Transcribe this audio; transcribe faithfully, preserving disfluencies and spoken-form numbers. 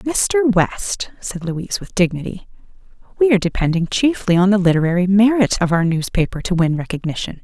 "Mister West," said Louise with dignity, "we are depending chiefly on the literary merit of our newspaper to win recognition.